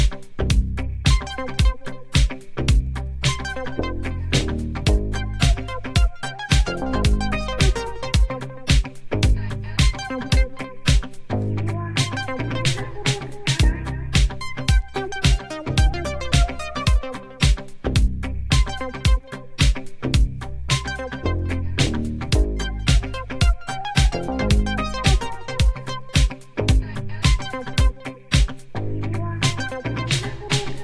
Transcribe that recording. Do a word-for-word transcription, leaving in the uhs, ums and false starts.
(no speech)